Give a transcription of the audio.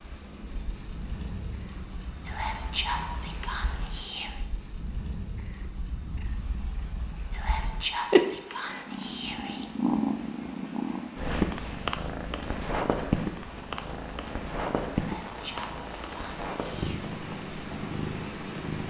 You have just begun here. You have just begun hearing. You have just begun hearing.